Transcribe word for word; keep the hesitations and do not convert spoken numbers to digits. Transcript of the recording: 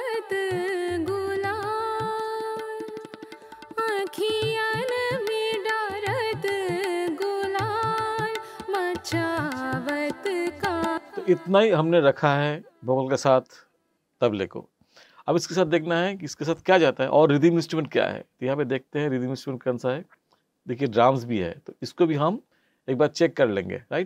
तो इतना ही हमने रखा है वोकल के साथ तबले को। अब इसके साथ देखना है कि इसके साथ क्या जाता है और रिदम इंस्ट्रूमेंट क्या है। तो यहाँ पे देखते हैं रिदम इंस्ट्रूमेंट कौन सा है। देखिए ड्राम्स भी है, तो इसको भी हम एक बार चेक कर लेंगे, राइट।